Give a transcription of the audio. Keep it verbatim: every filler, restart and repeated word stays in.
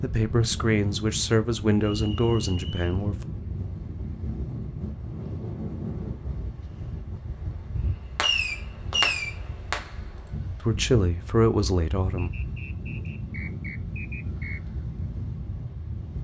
The paper screens which serve as windows and doors in Japan were were chilly, for it was late autumn.